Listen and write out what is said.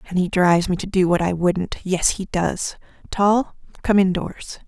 and he drives me to do what I wouldn't. Yes, he does. Tall, come indoors.